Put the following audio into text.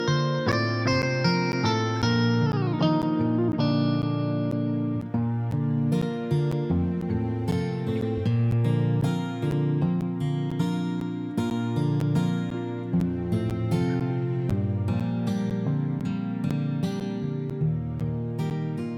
(no speech)